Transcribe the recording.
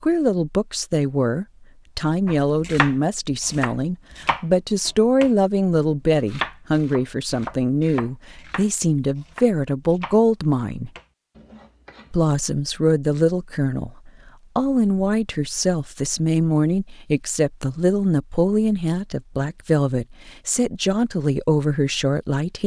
Queer little books they were, time-yellowed and musty-smelling, but to story-loving little Betty, hungry for something new, they seemed a veritable gold mine. Blossoms, roared the Little Colonel, all in white herself this May morning, except the little Napoleon hat of black velvet set jauntily over her short light hair.